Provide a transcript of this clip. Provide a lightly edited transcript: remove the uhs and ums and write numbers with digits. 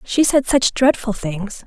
She said such dreadful things.